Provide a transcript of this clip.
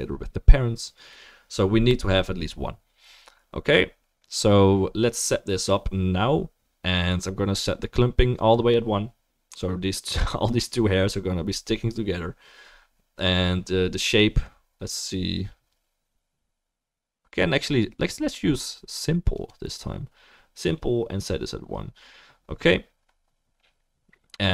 with the parents. So we need to have at least one. Okay, so let's set this up now. And I'm gonna set the clumping all the way at 1. So all these two hairs are gonna be sticking together. And the shape, let's see. Again, actually, let's use simple this time. Simple, and set this at 1. Okay.